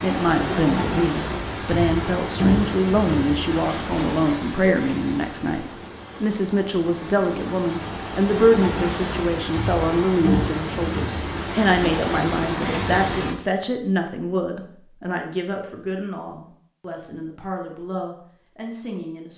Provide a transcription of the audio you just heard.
It might have been a week, but Anne felt strangely lonely as she walked home alone from prayer meeting the next night. Mrs. Mitchell was a delicate woman, and the burden of her situation fell on Lilia's young shoulders. And I made up my mind that if that didn't fetch it, nothing would, and I'd give up for good and all. Lesson in the parlor below, and singing in a